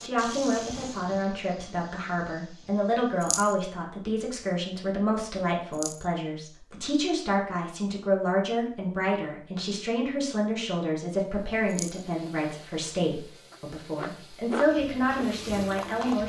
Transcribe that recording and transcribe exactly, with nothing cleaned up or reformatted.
She often went with her father on trips about the harbor, and the little girl always thought that these excursions were the most delightful of pleasures. The teacher's dark eyes seemed to grow larger and brighter, and she strained her slender shoulders as if preparing to defend the rights of her state before. And Sylvia could not understand why Eleanor